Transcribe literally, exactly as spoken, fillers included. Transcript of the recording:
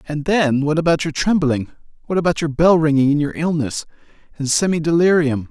And then, what about your trembling? What about your bell ringing in your illness and semi-delirium?